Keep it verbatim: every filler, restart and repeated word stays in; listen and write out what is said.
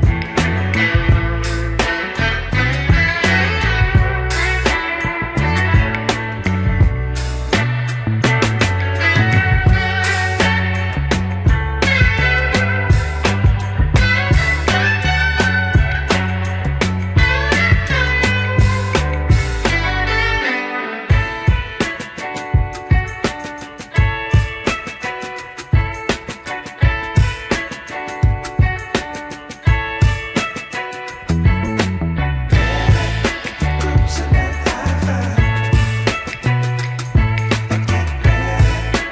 (no speech)